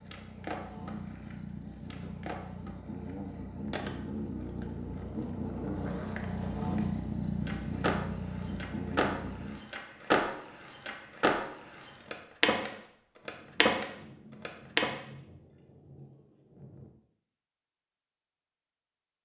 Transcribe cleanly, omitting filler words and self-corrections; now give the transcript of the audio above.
(no speech)